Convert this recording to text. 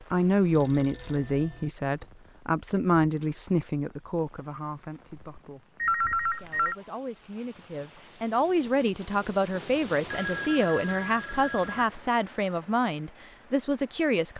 "I know your minutes, Lizzie," he said, absent-mindedly sniffing at the cork of a half-emptied bottle. Gower was always communicative, and always ready to talk about her favourites and to Theo in her half-puzzled, half-sad frame of mind. This was a curious